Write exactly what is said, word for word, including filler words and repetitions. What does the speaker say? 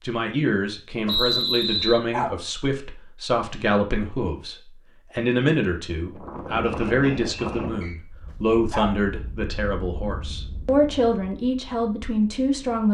To my ears came presently the drumming of swift, soft galloping hooves, and in a minute or two, out of the very disk of the moon, low thundered the terrible horse. Four children each held between two strong